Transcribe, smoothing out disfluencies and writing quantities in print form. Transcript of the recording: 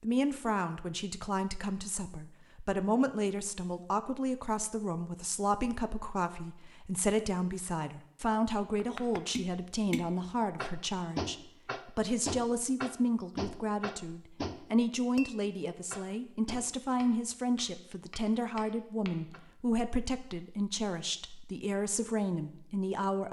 The man frowned when she declined to come to supper, but a moment later stumbled awkwardly across the room with a slopping cup of coffee and set it down beside her. Found how great a hold she had obtained on the heart of her charge. But his jealousy was mingled with gratitude, and he joined Lady Eversley in testifying his friendship for the tender-hearted woman who had protected and cherished the heiress of Raynham in the hour